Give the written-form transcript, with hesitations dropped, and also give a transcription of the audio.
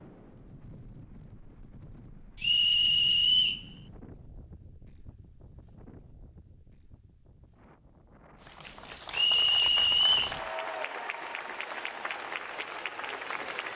(no speech)